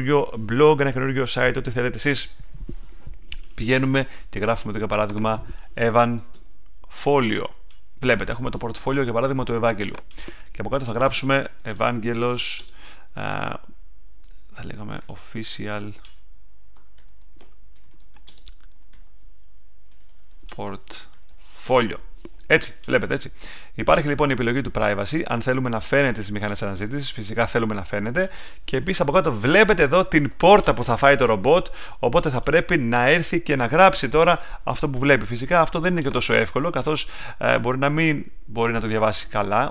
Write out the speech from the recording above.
blog, ένα καινούργιο site, ό,τι θέλετε εσείς, πηγαίνουμε και γράφουμε για παράδειγμα Evan Folio. Βλέπετε, έχουμε το πορτφόλιο για παράδειγμα του Ευάγγελου. Και από κάτω θα γράψουμε Ευάγγελος, θα λέγαμε official portfolio. Έτσι, βλέπετε έτσι. Υπάρχει λοιπόν η επιλογή του privacy, αν θέλουμε να φαίνεται στις μηχανές αναζήτησης, φυσικά θέλουμε να φαίνεται. Και επίσης από κάτω βλέπετε εδώ την πόρτα που θα φάει το ρομπότ, οπότε θα πρέπει να έρθει και να γράψει τώρα αυτό που βλέπει. Φυσικά αυτό δεν είναι και τόσο εύκολο, καθώς μπορεί να μην μπορεί να το διαβάσει καλά,